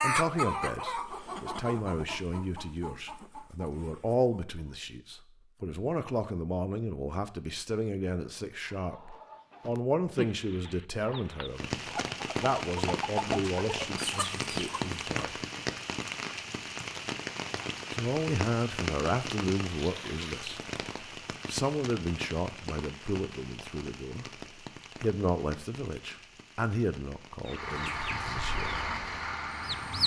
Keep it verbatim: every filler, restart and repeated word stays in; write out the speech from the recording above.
And talking of bed, it's time I was showing you to yours, and that we were all between the sheets. For it's one o'clock in the morning, and we'll have to be stirring again at six sharp. On one thing she was determined, however. That was that Aubrey Wallace should concentrate in charge. So all we had for our afternoon's work was this. Someone had been shot by the bullet that went through the door. He had not left the village, and he had not called in the sheriff.